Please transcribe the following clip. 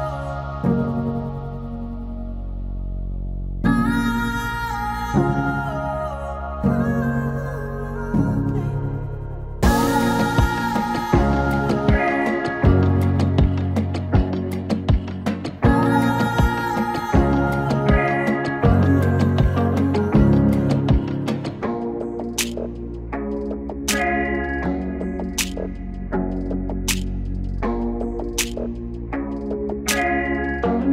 (no speech)